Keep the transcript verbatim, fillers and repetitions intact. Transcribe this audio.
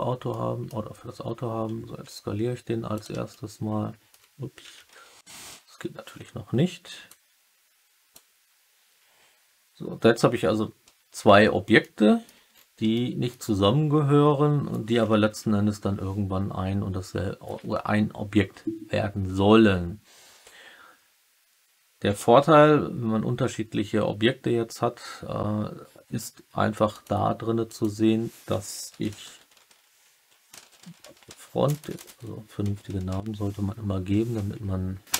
Auto haben oder für das Auto haben. So, jetzt skaliere ich den als erstes mal. Ups. Das geht natürlich noch nicht. So, jetzt habe ich also zwei Objekte, die nicht zusammengehören und die aber letzten Endes dann irgendwann ein und das ein Objekt werden sollen. Der Vorteil, wenn man unterschiedliche Objekte jetzt hat, ist einfach da drin zu sehen, dass ich Front, also vernünftige Namen sollte man immer geben, damit man